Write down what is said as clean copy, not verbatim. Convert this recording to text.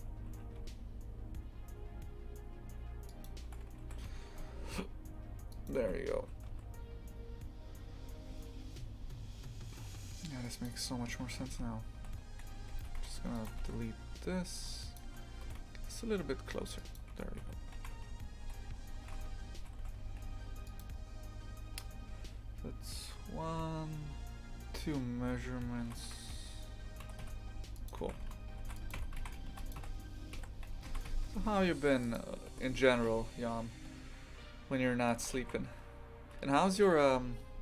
There you go. Yeah, this makes so much more sense now. Just gonna delete this. It's a little bit closer. There we go. That's 1, 2 measurements. Cool. So how you been in general, Yam, when you're not sleeping? And how's your